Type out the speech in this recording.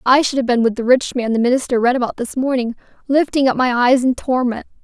I should have been with the rich man the minister read about this morning, lifting up my eyes in torment.